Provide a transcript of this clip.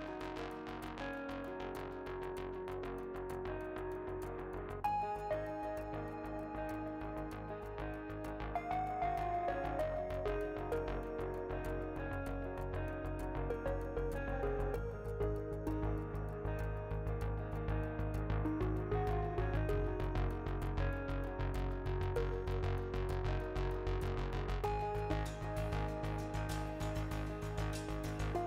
(no speech)